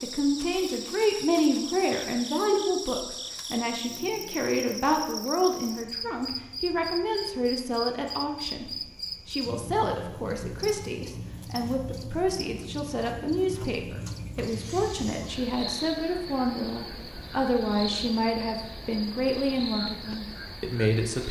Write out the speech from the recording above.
It contains a great many rare and valuable books, and as she can't carry it about the world in her trunk, he recommends her to sell it at auction. She will sell it, of course, at Christie's, and with the proceeds she'll set up a newspaper. It was fortunate she had so good a formula, otherwise she might have been greatly in want of one. It made its